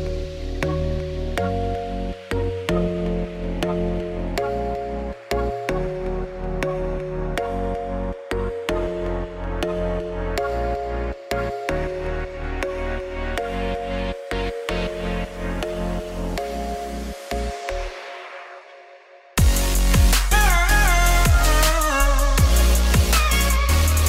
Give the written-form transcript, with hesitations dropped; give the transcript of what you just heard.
(no speech)